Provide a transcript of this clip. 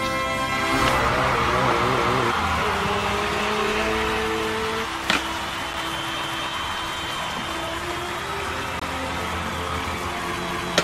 (no speech)